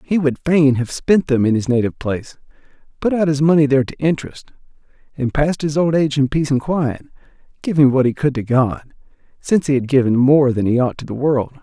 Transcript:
He would fain have spent them in his native place, put out his money there to interest, and passed his old age in peace and quiet, giving what he could to God, since he had given more than he ought to the world.